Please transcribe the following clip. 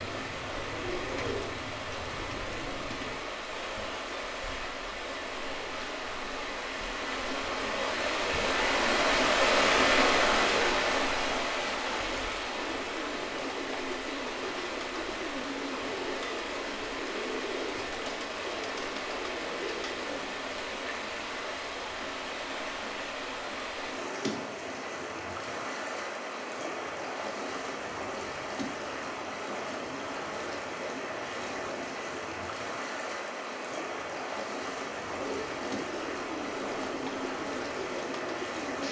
(no speech)